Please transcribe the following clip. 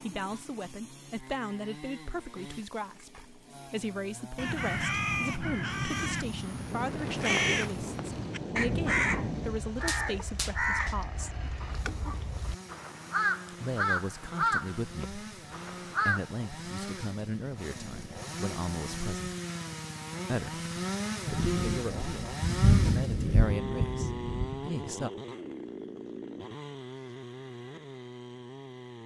He balanced the weapon and found that it fitted perfectly to his grasp. As he raised the point to rest, his opponent took his station at the farther extremity of the lists, and again there was a little space of breathless pause. Layla was constantly with me, and at length used to come at an earlier time, when Alma was present. Better, but being a European, a man of the Aryan race, being so.